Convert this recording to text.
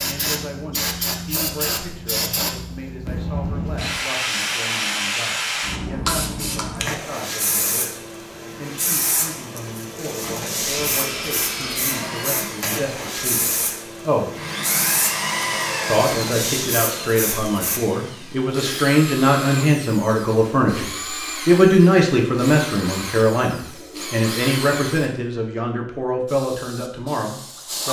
And as I wondered, even a great picture of it was made as I saw her laugh watching the flame on the back. Yet not even I thought that it was. And she, speaking from the report of what four white cakes seemed to me to rescue the death of Susan. Oh, thought as I kicked it out straight upon my floor, it was a strange and not unhandsome article of furniture. It would do nicely for the mess room on Carolina, and if any representatives of yonder poor old fellow turned up tomorrow,